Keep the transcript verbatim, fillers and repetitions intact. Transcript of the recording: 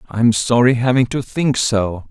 I'm sorry having to think so.